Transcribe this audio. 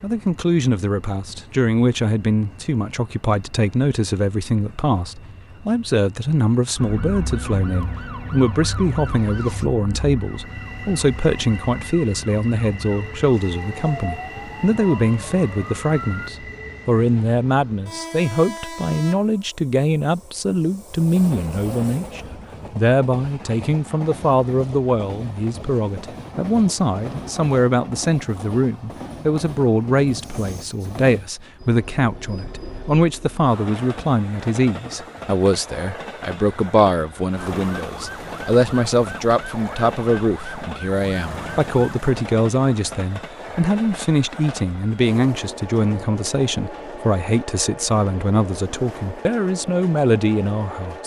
At the conclusion of the repast, during which I had been too much occupied to take notice of everything that passed, I observed that a number of small birds had flown in, and were briskly hopping over the floor and tables, also perching quite fearlessly on the heads or shoulders of the company, and that they were being fed with the fragments. For in their madness they hoped by knowledge to gain absolute dominion over nature, thereby taking from the Father of the world his prerogative. At one side, somewhere about the centre of the room, there was a broad raised place, or dais, with a couch on it, on which the Father was reclining at his ease. I was there. I broke a bar of one of the windows. I let myself drop from the top of a roof, and here I am. I caught the pretty girl's eye just then, and having finished eating and being anxious to join the conversation, for I hate to sit silent when others are talking, "There is no melody in our house,"